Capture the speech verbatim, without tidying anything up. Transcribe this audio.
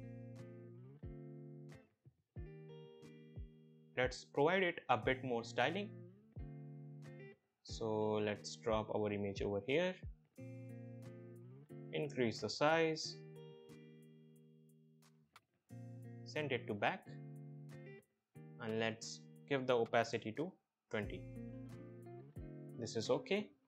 Let's provide it a bit more styling. So let's drop our image over here, increase the size, send it to back, and let's give the opacity to twenty. This is okay.